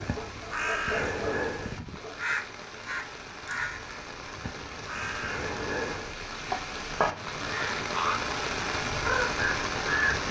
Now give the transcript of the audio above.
(no speech)